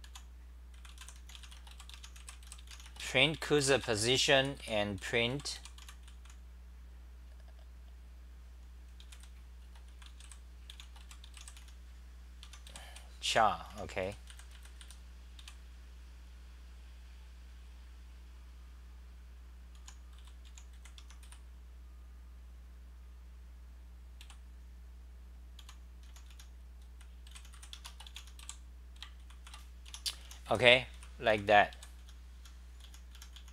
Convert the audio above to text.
print cursor position and print char. Okay. Okay, like that.